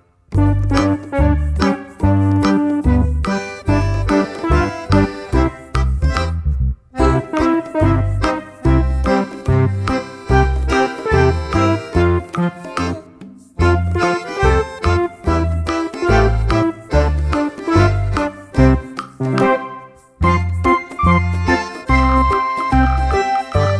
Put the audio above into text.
(no speech)